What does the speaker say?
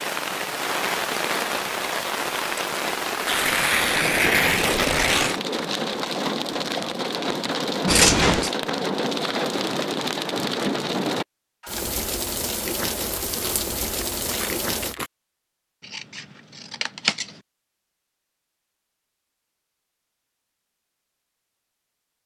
(no speech)